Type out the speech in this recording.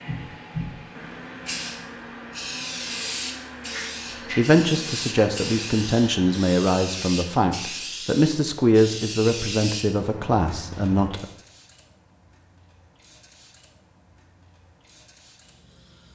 He ventures to suggest that these contentions may arise from the fact that Mr. Squeers is the representative of a class and not